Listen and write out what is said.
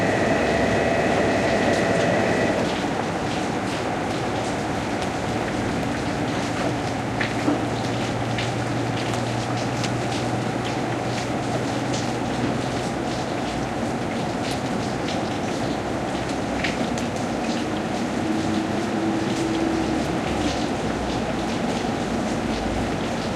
(no speech)